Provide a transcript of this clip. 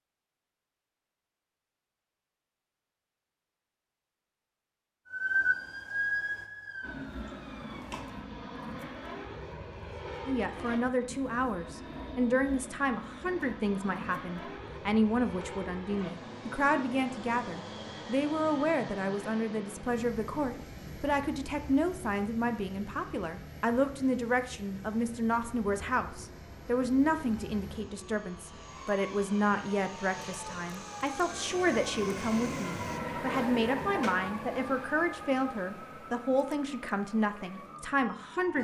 Yet for another 2 hours, and during this time 100 things might happen, any one of which would undo me. The crowd began to gather. They were aware that I was under the displeasure of the court, but I could detect no signs of my being unpopular. I looked in the direction of Mr. Nosnibor's house. There was nothing to indicate disturbance, but it was not yet breakfast time. I felt sure that she would come with me, but had made up my mind that if her courage failed her, the whole thing should come to nothing. Time 100